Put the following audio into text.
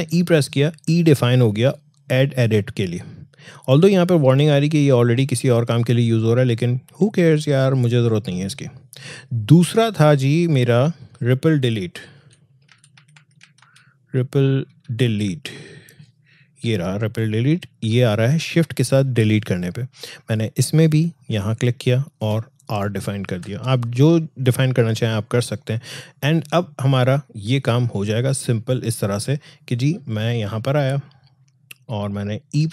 ई press किया, ई define हो गया ऐड एडिट के लिए। ऑल्दो यहाँ पर वार्निंग आ रही कि ये ऑलरेडी किसी और काम के लिए यूज़ हो रहा है, लेकिन हु केयर्स यार, मुझे ज़रूरत नहीं है इसकी। दूसरा था जी मेरा रिपल डिलीट, ये रहा रिपल डिलीट, ये आ रहा है शिफ्ट के साथ डिलीट करने पे। मैंने इसमें भी यहाँ क्लिक किया और आर डिफाइन कर दिया। आप जो डिफाइन करना चाहें आप कर सकते हैं। एंड अब हमारा ये काम हो जाएगा सिंपल इस तरह से कि जी मैं यहाँ पर आया और मैंने ई